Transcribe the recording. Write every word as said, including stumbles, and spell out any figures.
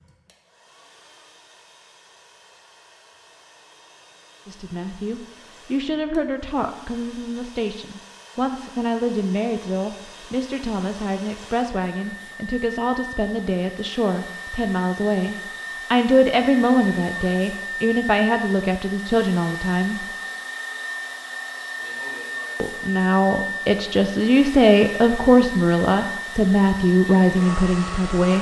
Mister Matthew, you should have heard her talk coming from the station. Once, when I lived in Marysville, Mister Thomas hired an express wagon and took us all to spend the day at the shore, ten miles away. I enjoyed every moment of that day, even if I had to look after the children all the time. Now, it's just as you say, of course, Marilla, said Matthew, rising and putting his pipe away.